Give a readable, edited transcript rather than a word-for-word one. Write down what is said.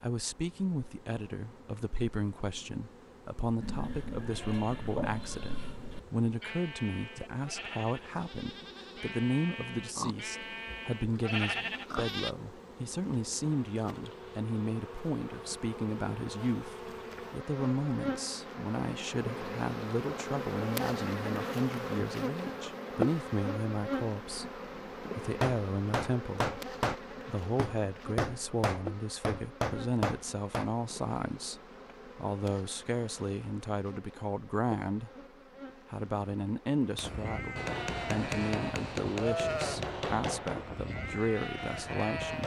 I was speaking with the editor of the paper in question upon the topic of this remarkable accident when it occurred to me to ask how it happened that the name of the deceased had been given as Bedloe. He certainly seemed young, and he made a point of speaking about his youth, yet there were moments when I should have had little trouble in imagining him 100 years of age. Beneath me lay my corpse, with the arrow in my temple. The whole head, greatly swollen and disfigured, presented itself on all sides, although scarcely entitled to be called grand, had about it an indescribable and to me a delicious aspect of dreary desolation.